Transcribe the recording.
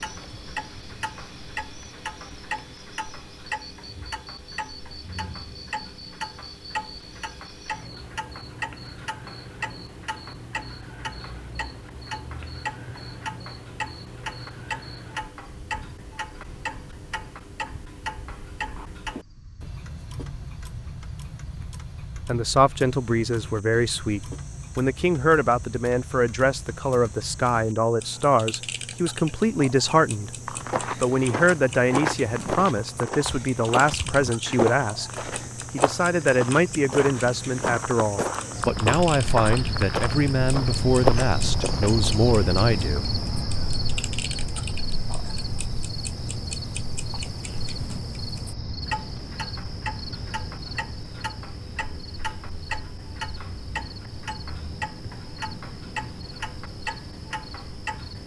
And the soft gentle breezes were very sweet. When the king heard about the demand for a dress the color of the sky and all its stars, he was completely disheartened. But when he heard that Dionysia had promised that this would be the last present she would ask, he decided that it might be a good investment after all. But now I find that every man before the mast knows more than I do.